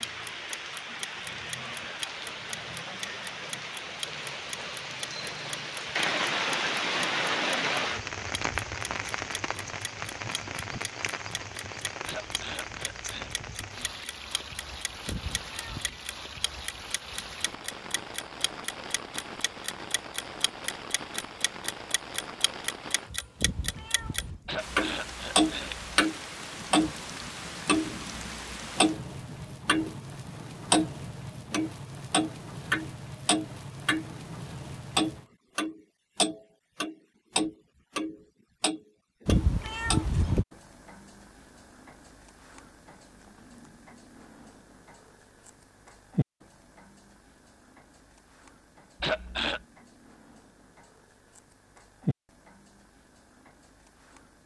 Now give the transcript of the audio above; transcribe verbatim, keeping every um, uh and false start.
(no speech)